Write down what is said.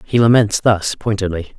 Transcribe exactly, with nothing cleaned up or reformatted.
He laments thus pointedly.